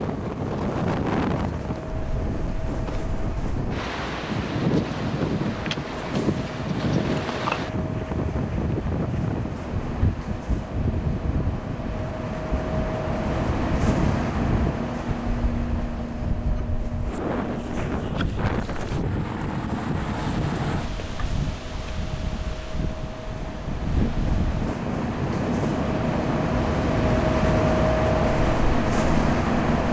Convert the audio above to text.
(no speech)